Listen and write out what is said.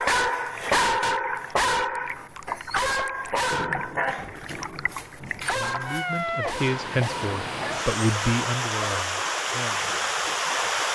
The movement of his henceforth but would be underway.